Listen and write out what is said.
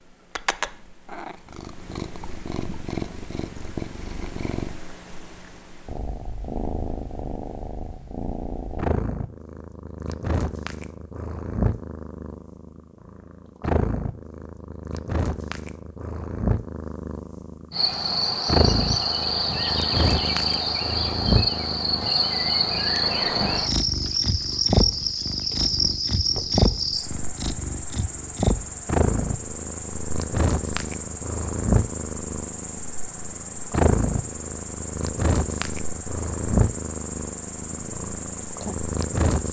(no speech)